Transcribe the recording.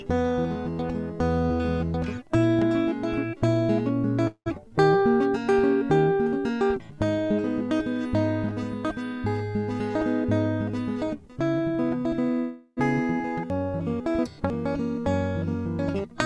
(no speech)